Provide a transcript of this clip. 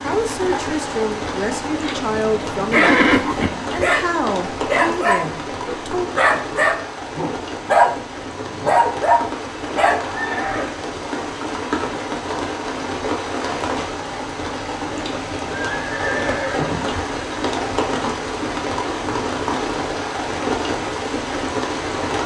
How Sir Tristram rescued a child from a knife, and how England told them.